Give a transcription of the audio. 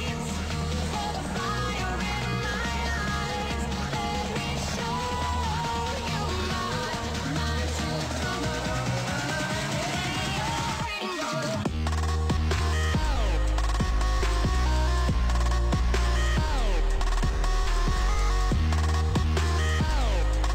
(no speech)